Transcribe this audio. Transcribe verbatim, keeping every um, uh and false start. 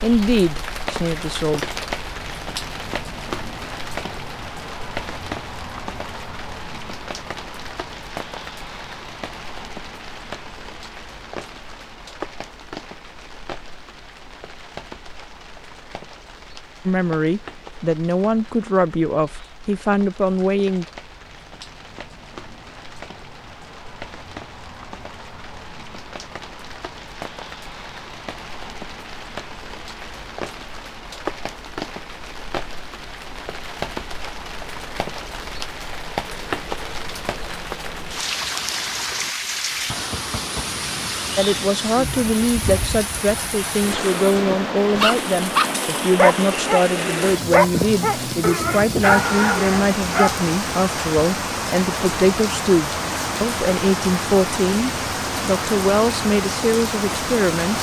Indeed, sneered the soul. Memory that no one could rob you of, he found upon weighing that it was hard to believe that such dreadful things were going on all about them. If you had not started the boat when you did, it is quite likely they might have got me, after all, and the potatoes too. In eighteen fourteen, Doctor Wells made a series of experiments